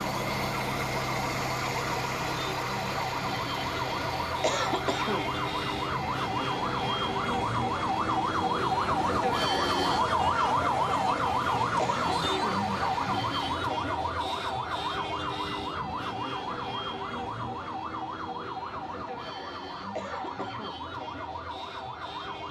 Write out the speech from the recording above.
(no speech)